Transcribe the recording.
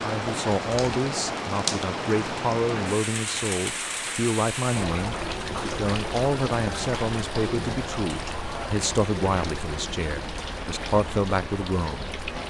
I who saw all this, not without great horror and loathing of soul, feel write my name, declaring all that I have said on this paper to be true. His started wildly from his chair. His heart fell back with a groan.